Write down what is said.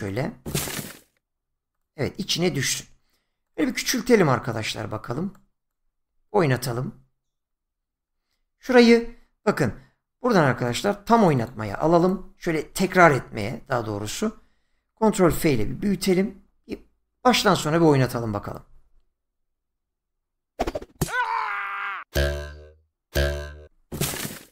Şöyle. Evet, içine düşsün. Böyle bir küçültelim arkadaşlar bakalım. Oynatalım. Şurayı bakın. Buradan arkadaşlar tam oynatmaya alalım. Şöyle tekrar etmeye daha doğrusu. Ctrl F ile bir büyütelim. Baştan sona bir oynatalım bakalım.